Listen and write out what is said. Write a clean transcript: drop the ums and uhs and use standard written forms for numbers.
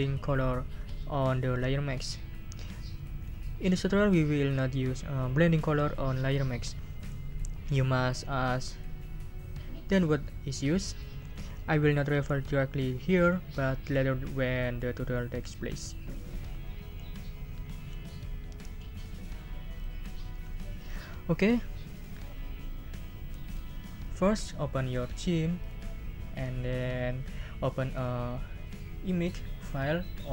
color on the layer mask. In this tutorial, we will not use blending color on layer mask. You must ask, then what is used? I will not refer directly here, but later when the tutorial takes place. Okay. First, open your scene and then open a image file